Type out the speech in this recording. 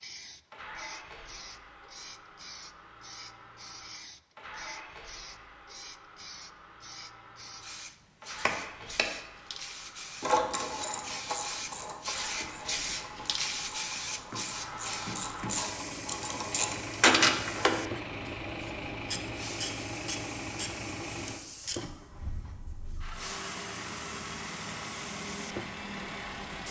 (no speech)